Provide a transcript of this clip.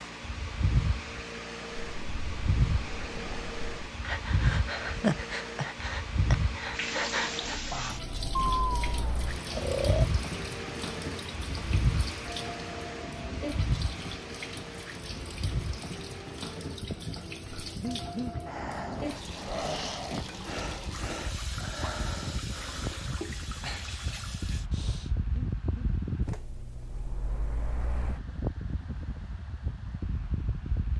(no speech)